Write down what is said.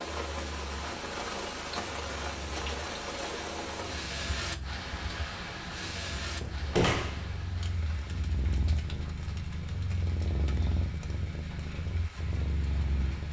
(no speech)